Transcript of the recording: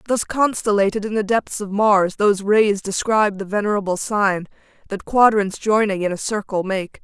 Thus constellated in the depths of Mars, those rays describe the venerable sign that quadrants joining in a circle make.